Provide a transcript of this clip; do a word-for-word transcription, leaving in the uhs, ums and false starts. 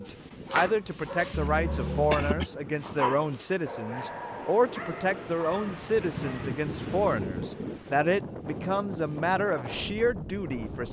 either to protect the rights of foreigners against their own citizens, or to protect their own citizens against foreigners, that it becomes a matter of sheer duty for